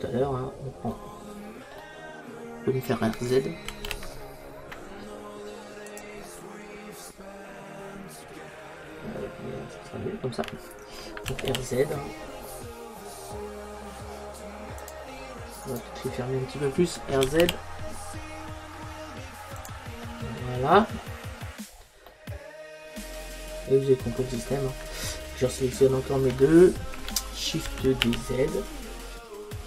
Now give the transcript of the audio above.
tout à l'heure, hein, on peut me faire RZ. Ça sera mieux comme ça. Donc RZ. On va peut-être les fermer un petit peu plus. RZ. Voilà. Et vous avez compris le système. Je sélectionne encore mes deux. Shift DZ.